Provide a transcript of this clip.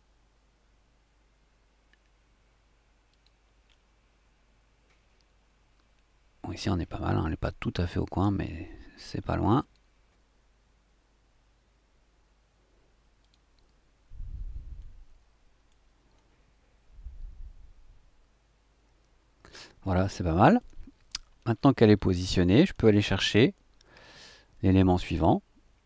Bon, ici on est pas mal, hein. On n'est pas tout à fait au coin, mais c'est pas loin. Voilà, c'est pas mal. Maintenant qu'elle est positionnée, je peux aller chercher l'élément suivant.